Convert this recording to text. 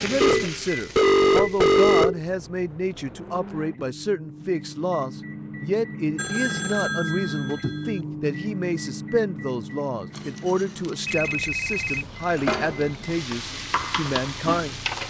So let us consider, although God has made nature to operate by certain fixed laws, yet it is not unreasonable to think that he may suspend those laws in order to establish a system highly advantageous to mankind.